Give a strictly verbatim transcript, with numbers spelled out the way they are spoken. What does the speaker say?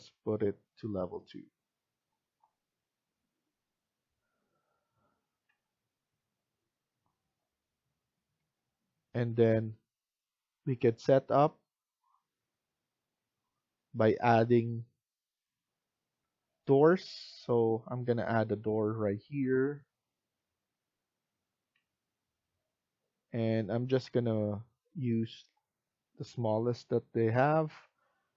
put it to level two. And then we can set up by adding doors. So I'm gonna add a door right here, and I'm just gonna use the smallest that they have.